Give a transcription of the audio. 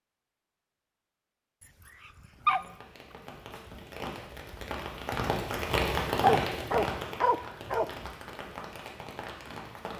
(no speech)